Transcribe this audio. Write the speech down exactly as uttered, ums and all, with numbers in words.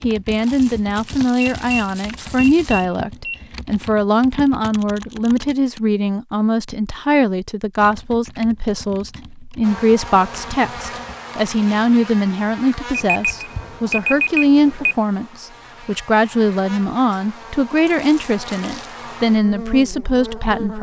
He abandoned the now familiar Ionic for a new dialect, and for a long time onward limited his reading almost entirely to the Gospels and Epistles in grease-box text, as he now knew them inherently to possess, was a Herculean performance, which gradually led him on to a greater interest in it than in the presupposed patent